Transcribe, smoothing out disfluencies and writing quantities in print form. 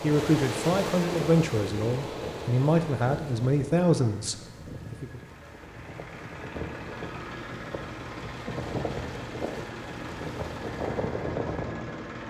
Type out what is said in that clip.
He recruited 500 adventurers in all, and he might have had as many thousands.